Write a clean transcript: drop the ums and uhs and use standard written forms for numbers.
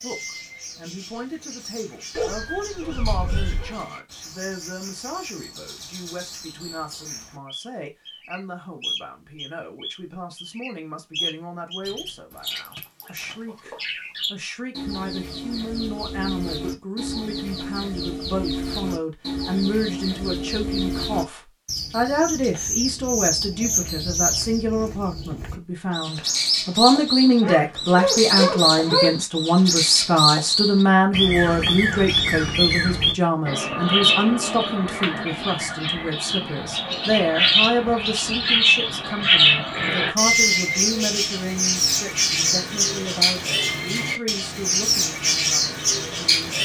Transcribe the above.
Look, and he pointed to the table. According to the Marconi chart, there's a Messagerie boat due west between us and Marseille, and the homeward-bound P&O, which we passed this morning, must be getting on that way also by now. A shriek neither human nor animal, but gruesomely compounded of both, followed, and merged into a choking cough. I doubted if, east or west, a duplicate of that singular apartment could be found. Upon the gleaming deck, blackly outlined against a wondrous sky, stood a man who wore a blue greatcoat over his pyjamas, and whose unstockinged feet were thrust into red slippers. There, high above the sleeping ship's company, with the carters of the blue Mediterranean stretched indefinitely about it, we three stood looking at one another.